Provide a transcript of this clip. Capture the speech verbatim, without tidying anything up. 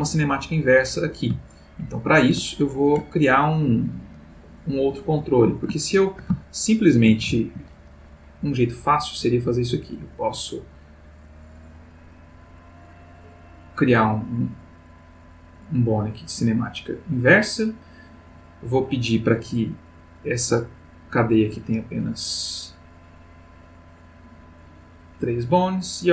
uma cinemática inversa aqui. Então, para isso, eu vou criar um, um outro controle. Porque se eu simplesmente... Um jeito fácil seria fazer isso aqui. Eu posso criar um, um bone aqui de cinemática inversa. Vou pedir para que essa cadeia aqui tenha apenas três bones. E